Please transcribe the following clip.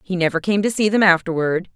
He never came to see them afterward.